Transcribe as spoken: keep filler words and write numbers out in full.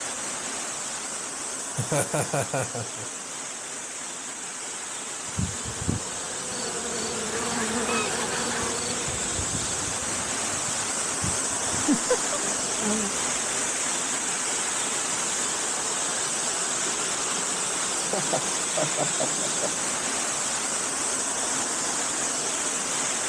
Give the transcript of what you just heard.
(no speech)